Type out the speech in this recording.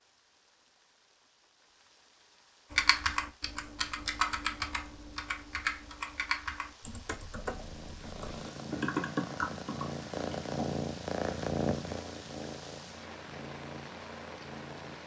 (no speech)